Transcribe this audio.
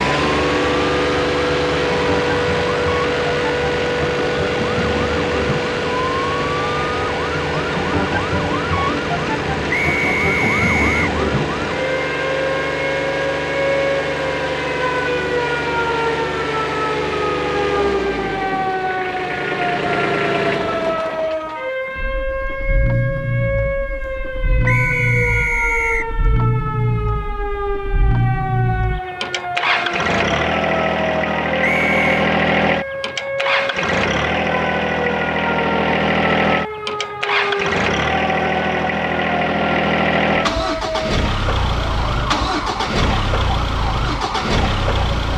(no speech)